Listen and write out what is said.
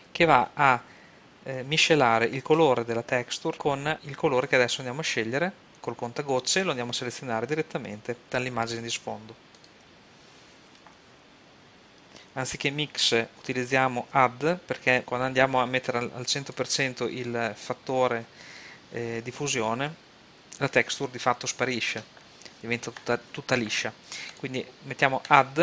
che va a miscelare il colore della texture con il colore che adesso andiamo a scegliere col contagocce, lo andiamo a selezionare direttamente dall'immagine di sfondo. Anziché mix utilizziamo add, perché quando andiamo a mettere al 100% il fattore di fusione, la texture di fatto sparisce, diventa tutta liscia. Quindi mettiamo add